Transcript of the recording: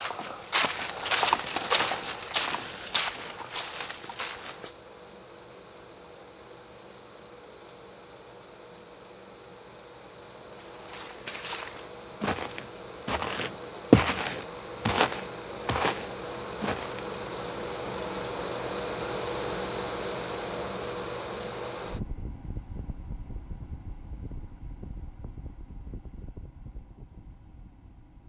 (no speech)